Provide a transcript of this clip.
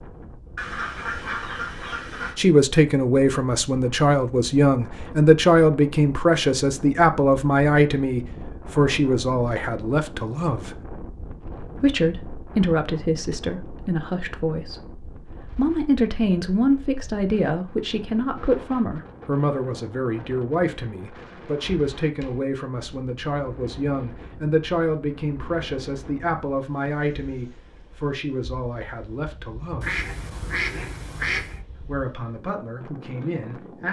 She was taken away from us when the child was young, and the child became precious as the apple of my eye to me, for she was all I had left to love." "Richard," interrupted his sister in a hushed voice, "Mamma entertains one fixed idea which she cannot put from her." "Her mother was a very dear wife to me, but she was taken away from us when the child was young, and the child became precious as the apple of my eye to me, for she was all I had left to love." Whereupon the butler, who came in,